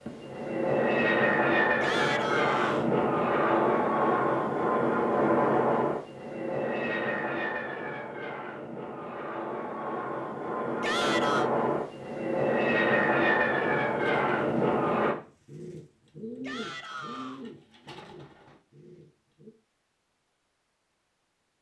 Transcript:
(no speech)